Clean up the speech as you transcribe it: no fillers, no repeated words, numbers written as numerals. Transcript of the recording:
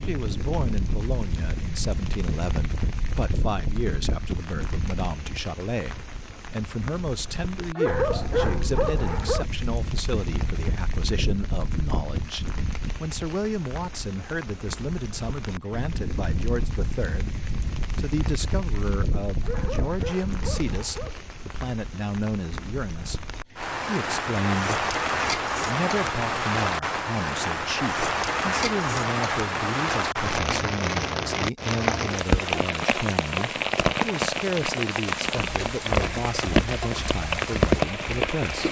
She was born in Bologna in 1711, but 5 years after the birth of Madame du Châtelet, and from her most tender years she exhibited an exceptional facility for the acquisition of knowledge. When Sir William Watson heard that this limited sum had been granted by George III to the discoverer of Georgium Sidus, the planet now known as Uranus, he exclaimed, "Never bought more honor so cheap," considering her relative duties as professor in a university and the mother of a large family. It is scarcely to be expected that Lord Bossier had much time for writing for the press.